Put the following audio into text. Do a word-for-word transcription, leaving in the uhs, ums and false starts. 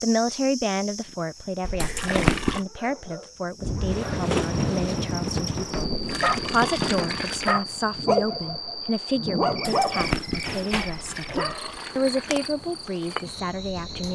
The military band of the fort played every afternoon, and the parapet of the fort was a daily promenade for many Charleston people. The closet door had swung softly open, and a figure with a big hat and fitting dress stepped out. There was a favorable breeze this Saturday afternoon.